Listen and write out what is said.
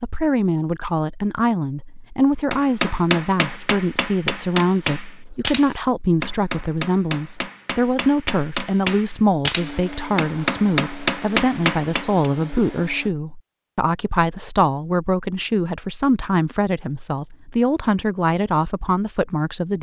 A prairie man would call it an island, and with your eyes upon the vast, verdant sea that surrounds it, you could not help being struck with the resemblance. There was no turf, and the loose mold was baked hard and smooth, evidently by the sole of a boot or shoe. To occupy the stall where Broken Shoe had for some time fretted himself, the old hunter glided off upon the footmarks of the